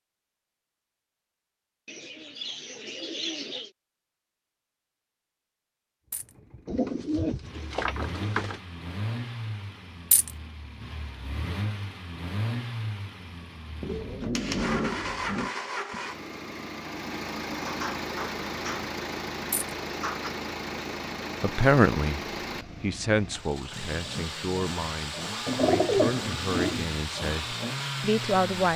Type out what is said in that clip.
Apparently, he sensed what was passing through her mind. He turned to her again and said, "V12 what?"